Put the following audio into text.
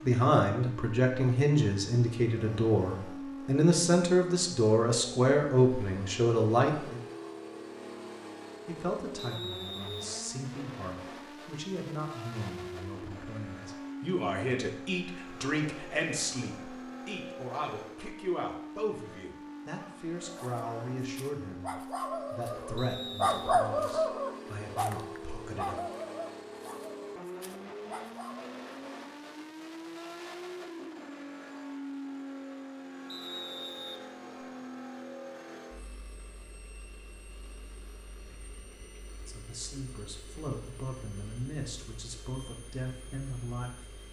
Behind, projecting hinges indicated a door, and in the center of this door a square opening showed a light. He felt a tightening around his sinking heart, which he had not known in the open plains. "You are here to eat, drink, and sleep. Eat, or I will kick you out, both of you." That fierce growl reassured him. That threat was close. I had not pocketed it. The sleepers float above him in a mist which is both of death and of life.